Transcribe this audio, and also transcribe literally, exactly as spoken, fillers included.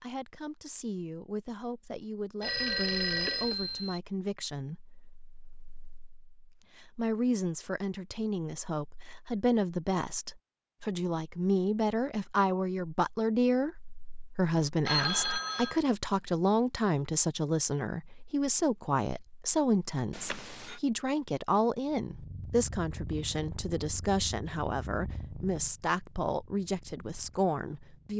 I had come to see you with the hope that you would let me bring you over to my conviction. My reasons for entertaining this hope had been of the best. Could you like me better if I were your butler, dear? Her husband asked. I could have talked a long time to such a listener. He was so quiet, so intense. He drank it all in. This contribution to the discussion, however, Miss Stackpole rejected with scorn,